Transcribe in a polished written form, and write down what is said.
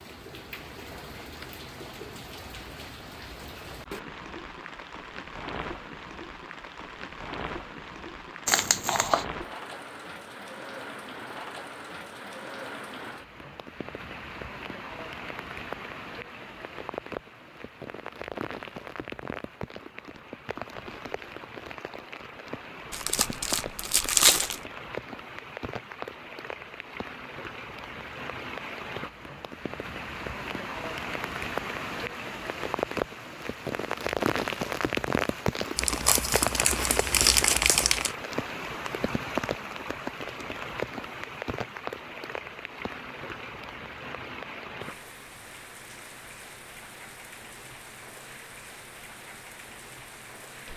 (no speech)